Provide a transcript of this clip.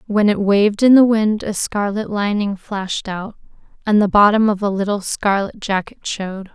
When it waved in the wind, a scarlet lining flashed out, and the bottom of a little scarlet jacket showed.